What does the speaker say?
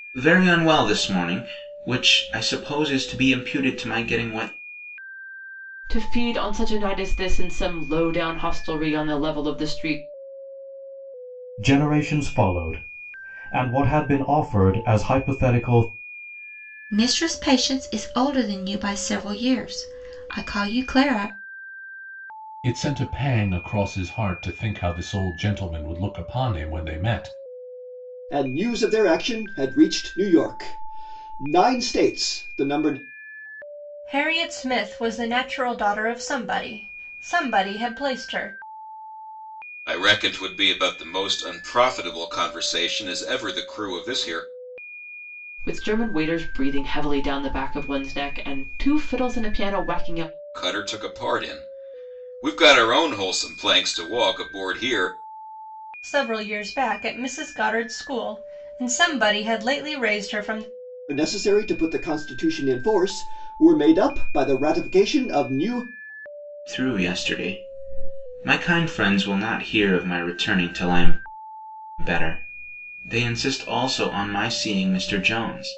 very unwell this morning, which I suppose is to be imputed to my getting wet. To feed on such a night as this in some low-down hostelry on the level of the street. Generations followed, and what had been offered as hypothetical Mistress Patience is older than you by several years. I call you Clara. It sent a pang across his heart to think how this old gentleman would look upon him when they met. And news of their action had reached New York. 9 states, the numbered. Harriet Smith was the natural daughter of somebody. Somebody had placed her. I reckon 'twould be about the most unprofitable conversation as ever the crew of this here. With German waiters breathing heavily down the back of one's neck, and 2 fiddles and a piano whacking up, Cutter took a part in. We've got our own wholesome planks to walk aboard here. Several years back at Mrs. Goddard's school, and somebody had lately raised her from the necessary to put the Constitution in force were made up by the ratification of new through yesterday. My kind friends will not hear of my returning till I am better. They insist also on my seeing Mr. Jones.